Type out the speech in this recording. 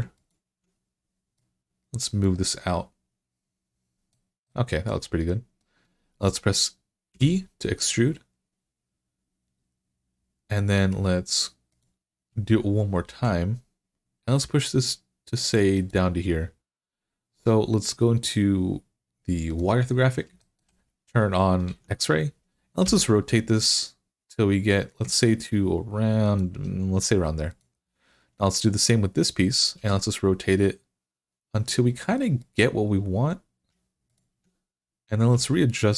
Let's move this out. Okay, that looks pretty good. Let's press E to extrude. And then let's do it one more time. And let's push this to say down to here. So let's go into the Y orthographic, turn on X-ray. Let's just rotate this till we get, let's say to around, let's say around there. Now let's do the same with this piece, and let's just rotate it until we kind of get what we want. And then let's readjust